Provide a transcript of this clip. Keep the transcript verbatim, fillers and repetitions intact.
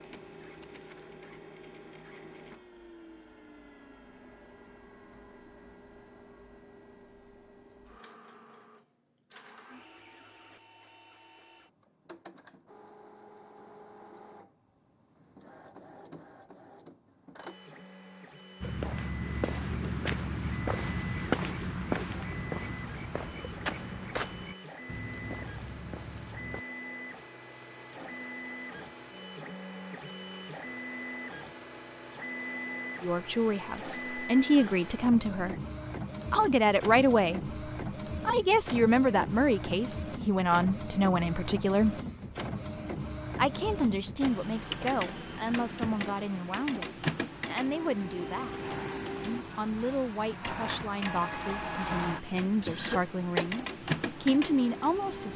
York Jewelry House, and he agreed to come to her. "I'll get at it right away. I guess you remember that Murray case," he went on, to no one in particular. "I can't understand what makes it go, unless someone got in and wound it. And they wouldn't do that." On little white plush-lined boxes containing pins or sparkling rings came to mean almost as